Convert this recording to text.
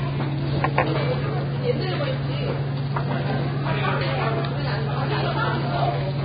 (no speech)